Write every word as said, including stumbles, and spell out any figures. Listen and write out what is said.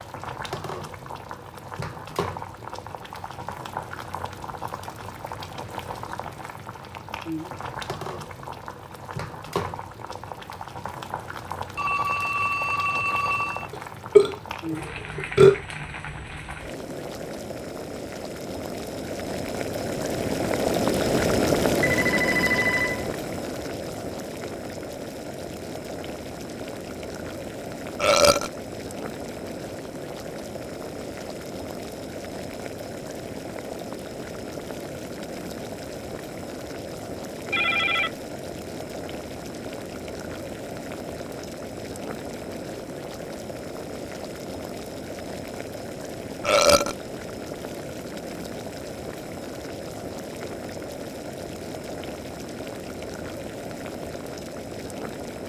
(no speech)